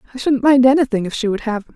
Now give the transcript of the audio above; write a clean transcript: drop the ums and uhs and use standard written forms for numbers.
I shouldn't mind anything if she would have him.